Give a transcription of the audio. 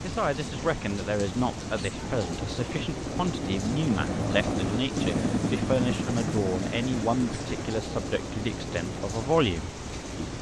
Besides, it is reckoned that there is not, at this present, a sufficient quantity of new matter left in nature to furnish and adorn any one particular subject to the extent of a volume.